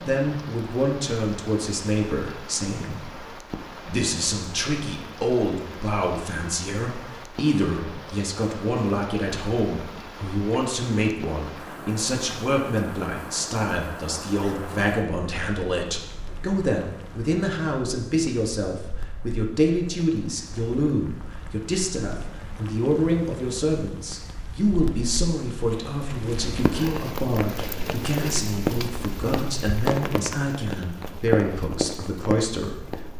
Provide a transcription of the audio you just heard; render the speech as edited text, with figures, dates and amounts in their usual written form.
Then, with one turned towards his neighbor, saying, "This is some tricky old bow fancier. Either he has got one like it at home, or he wants to make one. In such workmanlike style does the old vagabond handle it." Go then, within the house and busy yourself with your daily duties, your loom, your distaff, and the ordering of your servants. You will be sorry for it afterwards if you kill a bard who can sing both for gods and men as I can. Bearing hooks of the cloister